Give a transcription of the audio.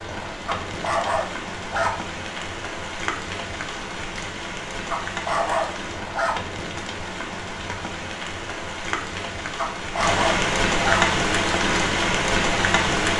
(no speech)